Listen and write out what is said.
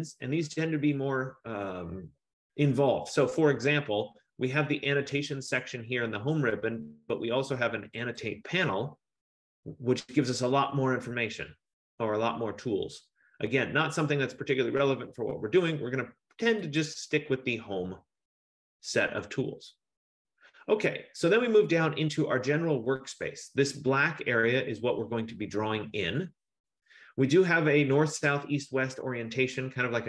and these tend to be more involved. So for example, we have the annotation section here in the home ribbon, but we also have an annotate panel, which gives us a lot more information or a lot more tools. Again, not something that's particularly relevant for what we're doing. We're going to tend to just stick with the home set of tools. Okay, so then we move down into our general workspace. This black area is what we're going to be drawing in. We do have a north, south, east, west orientation, kind of like